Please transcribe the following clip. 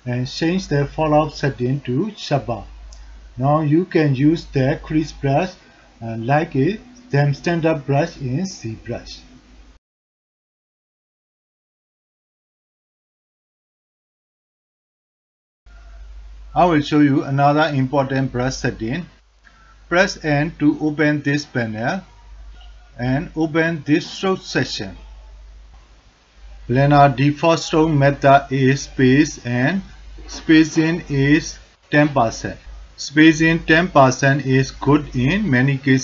and change the fallout setting to sharper. Now you can use the crease brush like a standard brush in ZBrush. I will show you another important brush setting. Press N to open this panel and open this stroke section. Blender default stroke method is space and spacing is 10%. Spacing 10% is good in many cases.